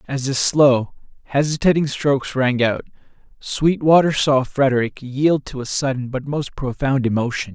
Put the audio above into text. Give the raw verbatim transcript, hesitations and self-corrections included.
As the slow, hesitating strokes rang out, Sweetwater saw Frederick yield to a sudden but most profound emotion.